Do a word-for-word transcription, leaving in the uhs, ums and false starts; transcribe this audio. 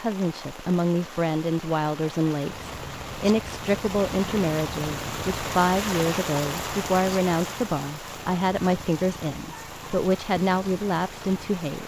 cousinship among these Brandons, Wilders, and Lakes, inextricable intermarriages, which five years ago, before I renounced the bar, I had at my fingers' ends, but which had now relapsed into haze.